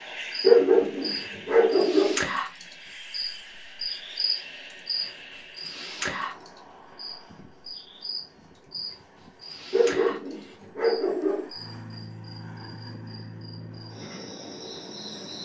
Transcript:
(no speech)